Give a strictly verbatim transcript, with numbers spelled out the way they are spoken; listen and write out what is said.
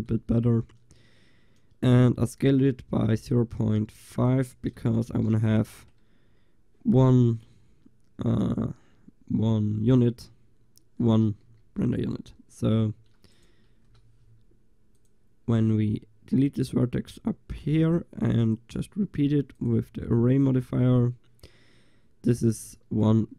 a bit better. And I scaled it by zero point five because I want to have one uh, one unit, one render unit. So when we delete this vertex up here and just repeat it with the array modifier, this is one